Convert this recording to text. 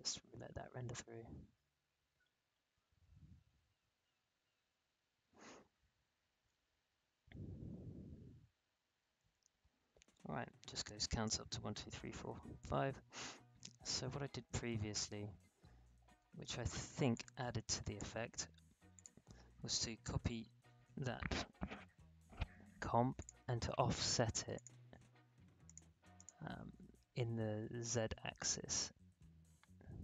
Just let that render through. Alright, just goes counts up to 1, 2, 3, 4, 5. So what I did previously, which I think added to the effect, was to copy that comp and to offset it in the Z axis.